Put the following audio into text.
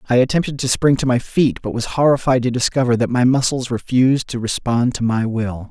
I attempted to spring to my feet, but was horrified to discover that my muscles refused to respond to my will.